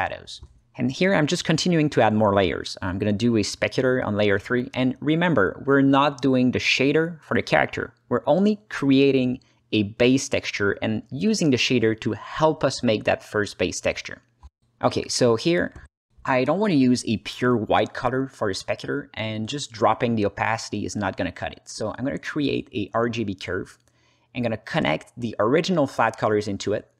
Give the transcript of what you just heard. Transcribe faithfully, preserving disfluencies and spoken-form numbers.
shadows. And here I'm just continuing to add more layers. I'm going to do a specular on layer three. And remember, we're not doing the shader for the character. We're only creating a base texture and using the shader to help us make that first base texture. Okay, so here, I don't want to use a pure white color for a specular, and just dropping the opacity is not going to cut it. So I'm going to create a R G B curve. I'm going to connect the original flat colors into it.